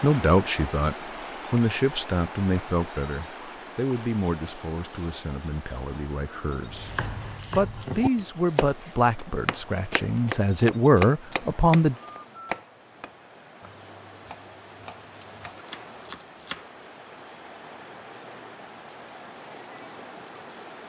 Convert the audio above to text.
No doubt, she thought, when the ship stopped and they felt better, they would be more disposed to a sentimentality like hers. But these were but blackbird scratchings, as it were, upon the